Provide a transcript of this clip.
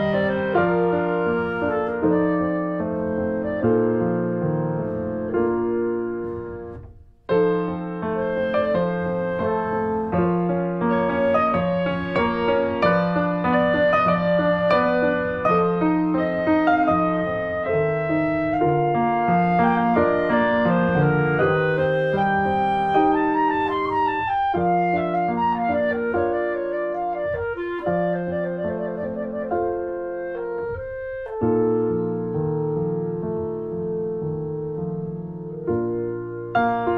(no speech)